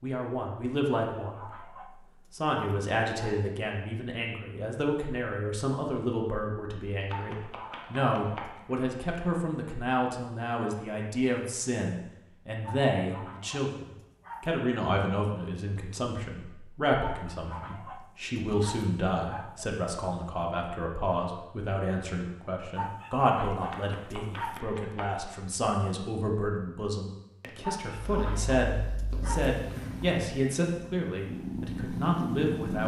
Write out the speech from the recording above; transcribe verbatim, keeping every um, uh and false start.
We are one. We live like one. Sonia was agitated again, and even angry, as though a canary or some other little bird were to be angry. No, what has kept her from the canal till now is the idea of sin, and they, children. Katerina Ivanovna is in consumption, rapid consumption. She will soon die, said Raskolnikov after a pause, without answering the question. God will not let it be, broke at last from Sonia's overburdened bosom. I kissed her foot and said, said, yes, he had said it clearly, that he could not live without